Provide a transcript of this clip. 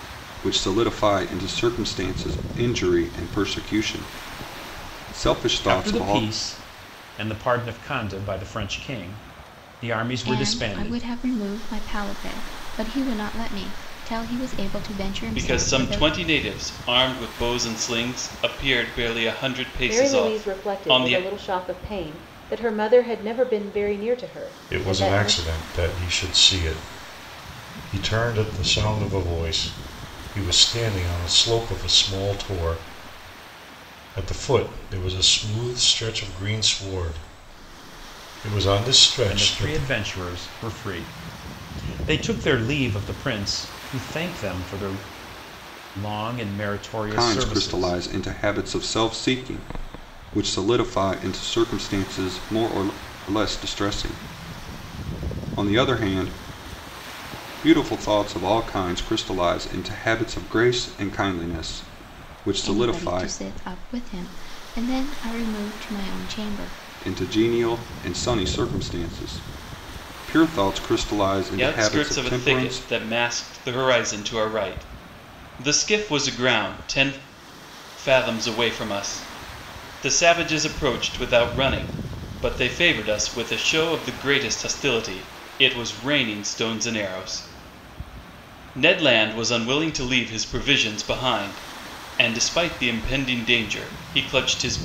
which solidify into circumstances of injury and persecution. Selfish thoughts of all... After the peace and the pardon of Conde by the French king, the armies were disbanded. I would have removed my palliafe, but he would not let me, till he was able to venture himself. Because some 20 natives, armed with bows and slings, appeared barely 100 paces off. Mary Louise reflected with a little shock of pain that her mother had never been very near to her. It was an accident that he should see it. He turned at the sound of a voice. He was standing on the slope of a small tor. At the foot there was a smooth stretch of green sward. It was on this stretch and the 3 adventurers were free. They took their leave of the prince, who thanked them for their long and meritorious services. Crystallize into habits of self-seeking, which solidify into circumstances more or less distressing. On the other hand, beautiful thoughts of all kinds crystallize into habits of grace and kindliness, which solidify to sit up with him, and then I removed to my own chamber into genial and sunny circumstances. Pure thoughts crystallize into habits of temperance. The outskirts of a thicket that masked the horizon to our right. The skiff was aground 10 fathoms away from us. The savages approached without running, but they favored us with a show of the greatest hostility. It was raining stones and arrows. Ned Land was unwilling to leave his provisions behind, and despite the impending danger, he clutched his